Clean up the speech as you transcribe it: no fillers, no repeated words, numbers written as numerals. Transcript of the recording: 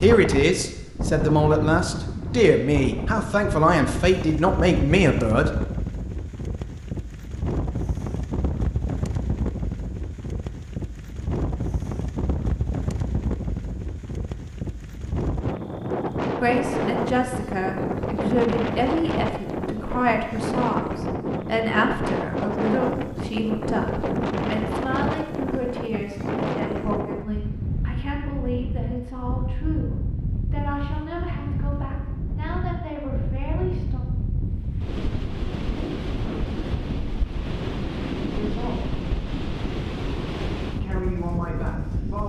"Here it is," said the mole at last. "Dear me, how thankful I am fate did not make me a bird." Grace and Jessica exerted every effort to quiet her sobs, and after a little she looked up, and smiling through her tears, said brokenly, "I can't believe that it's all true, that I shall never have to go back now that they were fairly stolen." Result. Carry you on my back.